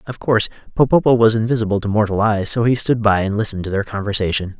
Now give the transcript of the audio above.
Of course, Popopo was invisible to mortal eyes, so he stood by and listened to their conversation.